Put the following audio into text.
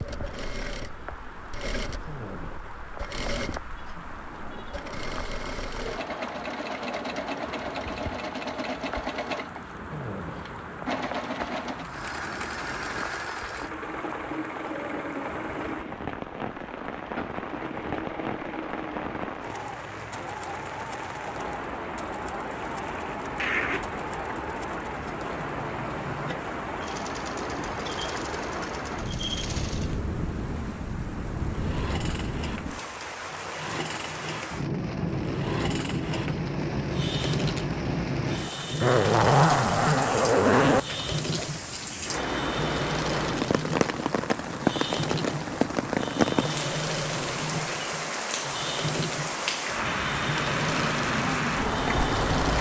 (no speech)